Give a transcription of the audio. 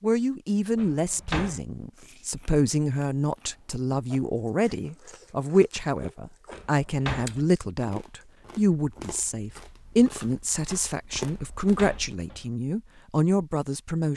were you even less pleasing, supposing her not to love you already, of which, however, I can have little doubt, you would be safe. Infinite satisfaction of congratulating you on your brother's promotion.